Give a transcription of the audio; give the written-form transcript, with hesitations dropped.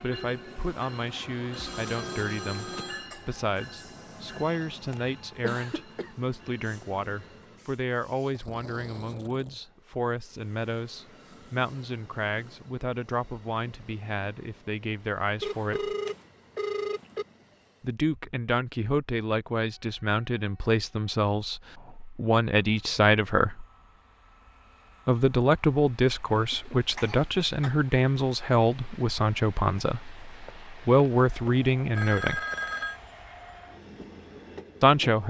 but if I put on my shoes I don't dirty them. Besides, squires to knights errant mostly drink water, for they are always wandering among woods, forests and meadows, mountains and crags, without a drop of wine to be had if they gave their eyes for it. The Duke and Don Quixote likewise dismounted and placed themselves one at each side of her. Of the delectable discourse which the Duchess and her damsels held with Sancho Panza. Well worth reading and noting. Sancho,